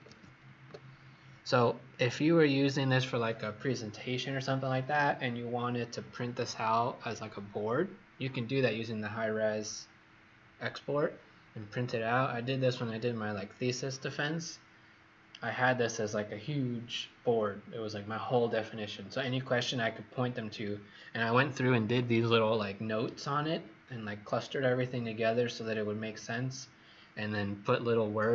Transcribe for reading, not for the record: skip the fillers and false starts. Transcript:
So if you were using this for like a presentation or something like that, and you wanted to print this out as like a board, you can do that using the high-res export and print it out. I did this when I did my like thesis defense. I had this as like a huge board. It was like my whole definition. So any question I could point them to, and I went through and did these little like notes on it and like clustered everything together so that it would make sense, and then put little words